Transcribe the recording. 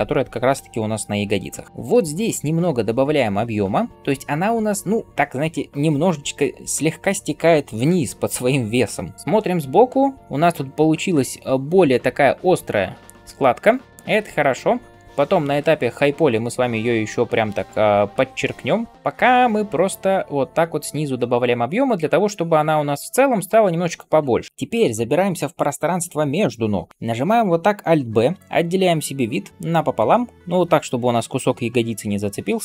которая как раз таки у нас на ягодицах. Вот здесь немного добавляем объема, то есть она у нас, ну, так, знаете, немножечко слегка стекает вниз под своим весом. Смотрим сбоку, у нас тут получилась более такая острая складка, это хорошо. Потом на этапе хайполи мы с вами ее еще прям так подчеркнем. Пока мы просто вот так вот снизу добавляем объема, для того, чтобы она у нас в целом стала немножечко побольше. Теперь забираемся в пространство между ног. Нажимаем вот так Alt-B, отделяем себе вид напополам. Ну вот так, чтобы у нас кусок ягодицы не зацепился.